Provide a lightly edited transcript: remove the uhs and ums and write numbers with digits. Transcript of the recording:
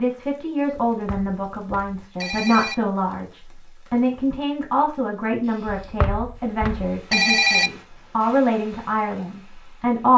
It is 50 years older than the Book of Leinster, but not so large, and it contains also a great number of tales, adventures, and histories, all relating to Ireland, and all